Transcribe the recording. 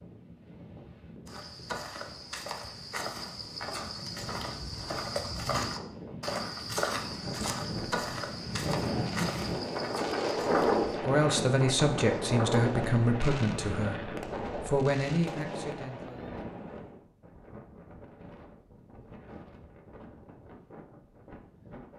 Or else the very subject seems to have become repugnant to her, for when any accidental...